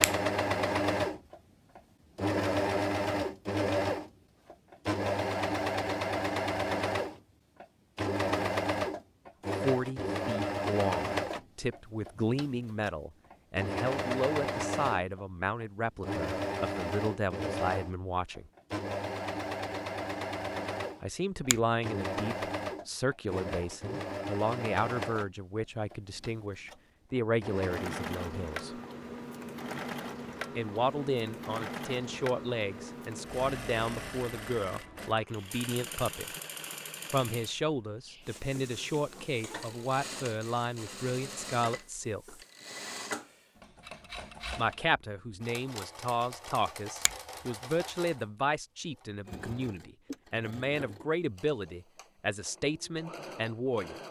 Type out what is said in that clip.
Tipped with gleaming metal and held low at the side of a mounted replica of the little devils I had been watching. I seemed to be lying in a deep, circular basin, along the outer verge of which I could distinguish the irregularities of low hills. It waddled in on its 10 short legs and squatted down before the girl like an obedient puppet. From his shoulders depended a short cape of white fur lined with brilliant scarlet silk. My captor, whose name was Tars Tarkus, was virtually the vice chieftain of the community and a man of great ability as a statesman and warrior.